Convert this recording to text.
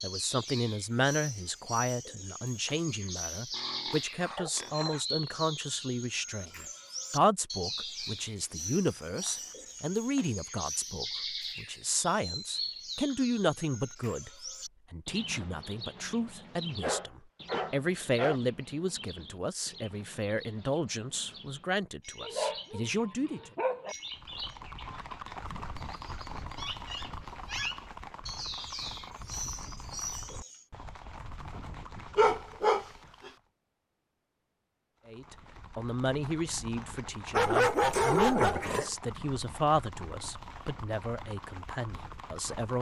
There was something in his manner, his quiet and unchanging manner, which kept us almost unconsciously restrained. God's book, which is the universe, and the reading of God's book, which is science, can do you nothing but good, and teach you nothing but truth and wisdom. Every fair liberty was given to us, every fair indulgence was granted to us. It is your duty to... on the money he received for teaching us. I mean by this that he was a father to us, but never a companion. As ever